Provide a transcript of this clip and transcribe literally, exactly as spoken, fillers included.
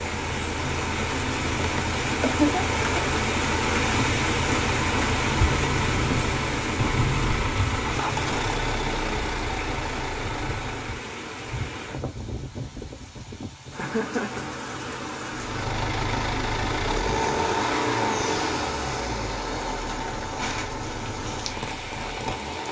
(no speech)